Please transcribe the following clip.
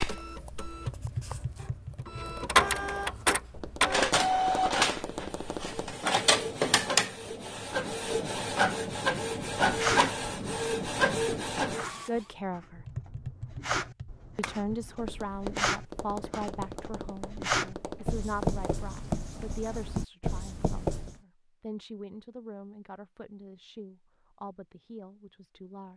Good care of her. He turned his horse round and brought the false bride back to her home. This was not the right bride, but the other sister triumphed over her. Then she went into the room and got her foot into his shoe, all but the heel, which was too large.